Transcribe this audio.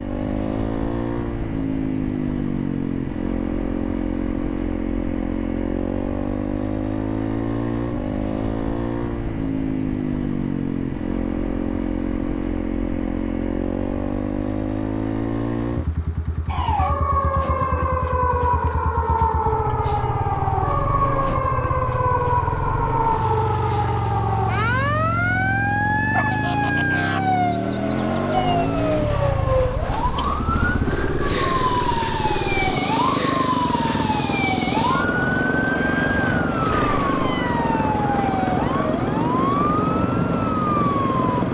(no speech)